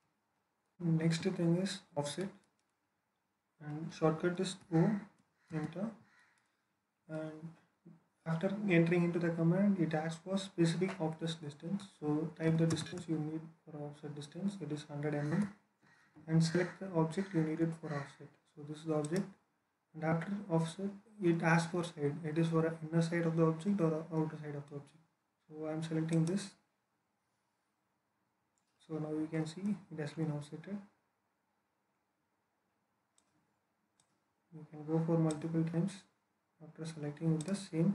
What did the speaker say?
Next thing is offset, and shortcut is O, enter, and after entering into the command it asks for specific offset distance, so type the distance you need for offset distance, it is 100 mm, and select the object you needed for offset. So this is the object, and after offset it asks for side, it is for inner side of the object or outer side of the object. So I am selecting this. So now you can see it has been offsetted. You can go for multiple times after selecting with the same